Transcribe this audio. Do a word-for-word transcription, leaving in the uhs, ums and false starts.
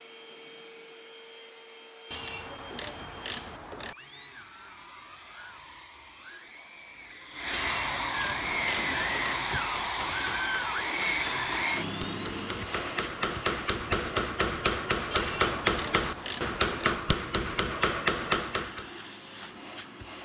(no speech)